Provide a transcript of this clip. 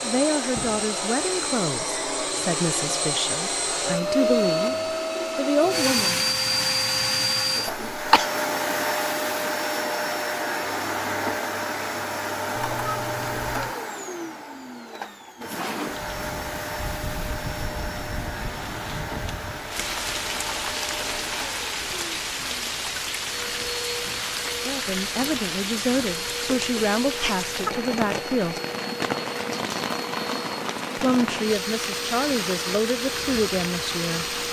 "They are her daughter's wedding clothes," said Mrs. Fisher. "I do believe." For the old woman evidently deserted, so she rambled past it to the back field. The plum tree of Mrs. Charlie's is loaded with fruit again this year.